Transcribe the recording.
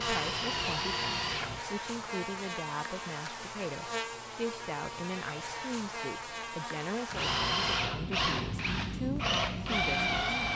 Price was 20 cents, which included a dab of mashed potato, dished out in an ice cream scoop, a generous allowance of pounded cheese, 2 pea biscuits,